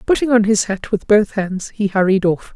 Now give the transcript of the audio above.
Putting on his hat with both hands, he hurried off.